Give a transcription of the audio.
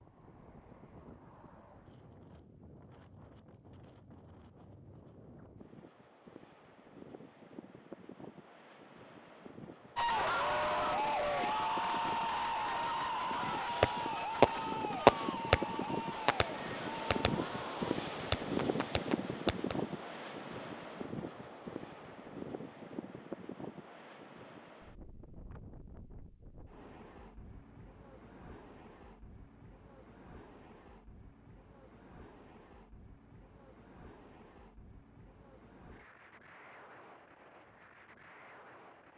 (no speech)